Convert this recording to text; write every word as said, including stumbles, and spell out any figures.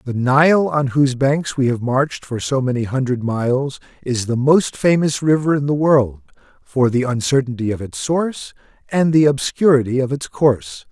The Nile, on whose banks we have marched for so many hundred miles, is the most famous river in the world for the uncertainty of its source and the obscurity of its course.